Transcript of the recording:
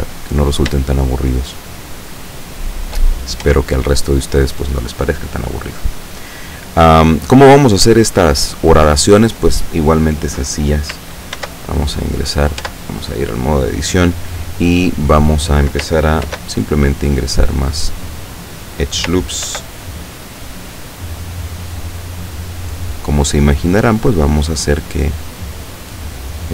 que no resulten tan aburridos. Espero que al resto de ustedes pues no les parezca tan aburrido. ¿Cómo vamos a hacer estas oraciones? Pues igualmente sencillas. Vamos a ingresar, vamos a ir al modo de edición y vamos a empezar a simplemente ingresar más edge loops. Como se imaginarán, pues vamos a hacer que